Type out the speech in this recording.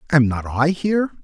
Am not I here?